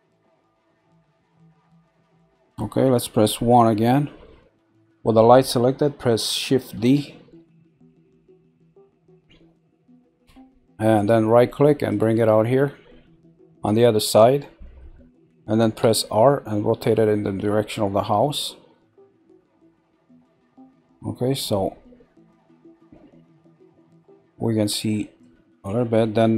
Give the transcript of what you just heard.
Okay, let's press 1 again. With the light selected, press Shift D. And then right click and bring it out here on the other side. And then press R and rotate it in the direction of the house. Okay, so we can see a little bit. Then